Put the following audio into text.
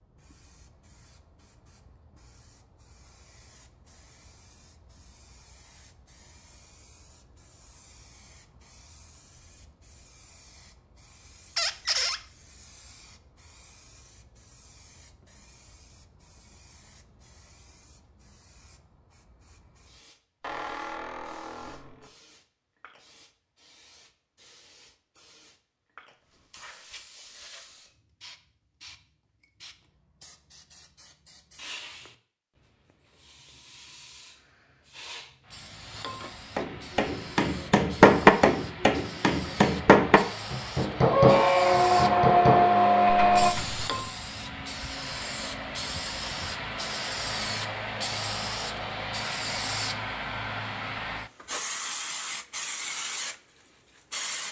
(no speech)